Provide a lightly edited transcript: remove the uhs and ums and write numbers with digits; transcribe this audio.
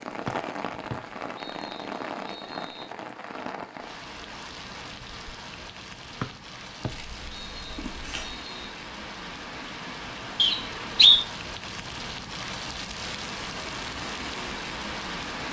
(no speech)